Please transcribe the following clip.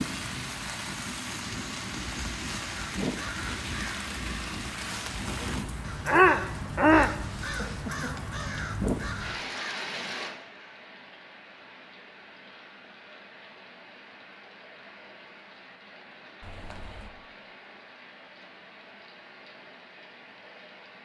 (no speech)